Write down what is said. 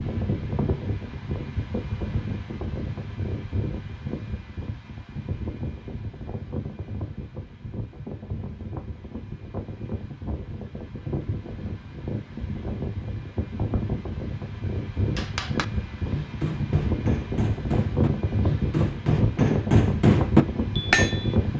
(no speech)